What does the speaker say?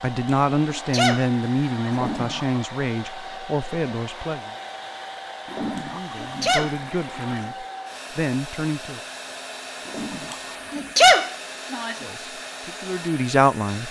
I did not understand then the meaning of Ma Ka-shang's rage or Feodor's pleasure. Hunger boded good for me. Then, turning to particular duties outlined,